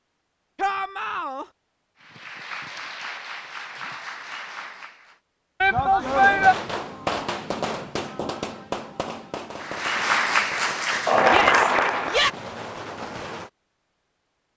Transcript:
Come on! Full speed up!